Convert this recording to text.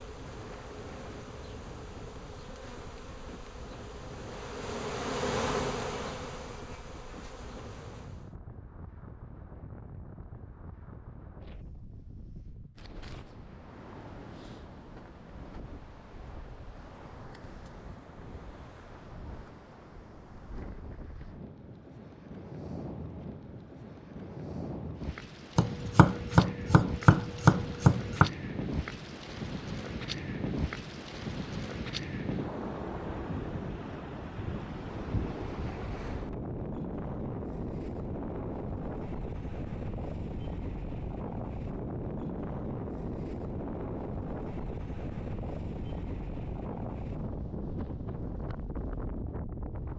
(no speech)